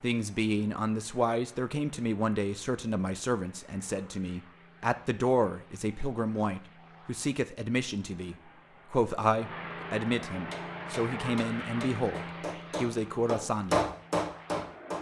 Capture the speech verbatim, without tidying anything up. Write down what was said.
Things being on this wise, there came to me one day certain of my servants, and said to me, At the door is a pilgrim wight, who seeketh admission to thee. Quoth I, Admit him. So he came in, and behold, he was a Khorasani.